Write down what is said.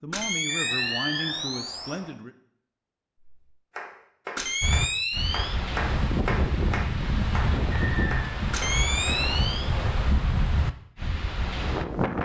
The Maumee River, winding through its splendid